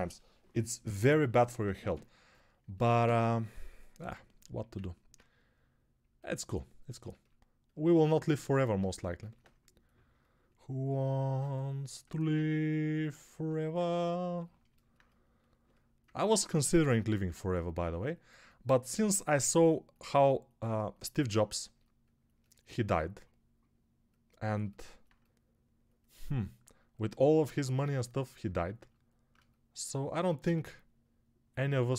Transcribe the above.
It's very bad for your health. But, what to do? It's cool. It's cool. We will not live forever, most likely. Who wants to live forever? I was considering living forever, by the way. But since I saw how Steve Jobs, he died. And with all of his money and stuff, he died. So I don't think any of us